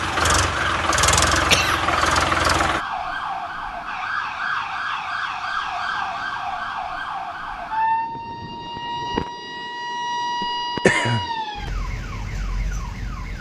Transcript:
(no speech)